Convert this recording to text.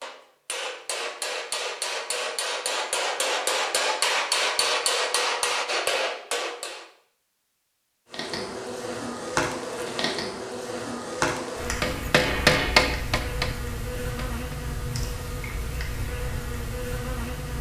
(no speech)